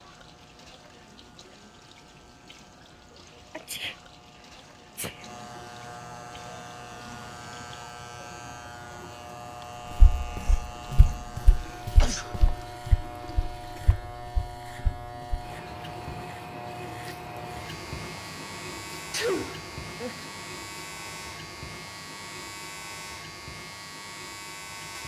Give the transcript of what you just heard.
(no speech)